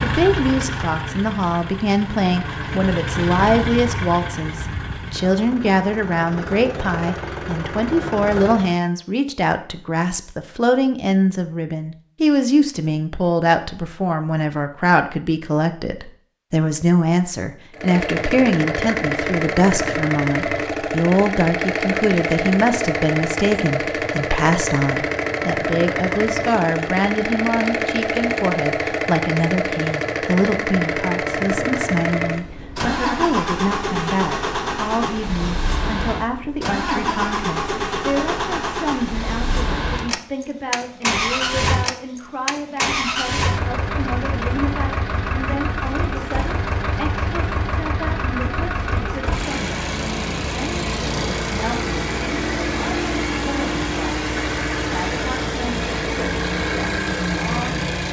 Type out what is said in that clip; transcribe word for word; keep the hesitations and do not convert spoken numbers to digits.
The big music box in the hall began playing one of its liveliest waltzes. Children gathered around the great pie, and twenty-four little hands reached out to grasp the floating ends of ribbon. He was used to being pulled out to perform whenever a crowd could be collected. There was no answer, and after peering intently through the dusk for a moment, the old darky concluded that he must have been mistaken, and passed on. That big, ugly scar branded him on cheek and forehead like another cane. The little Queen of Hearts listened smilingly, but her color did not come back all evening until after the archery contest. There are some out there that you think about and worry about and cry about and try to help them over the ring about, and then all of a sudden, X takes itself out and reflects into the sun. And, well,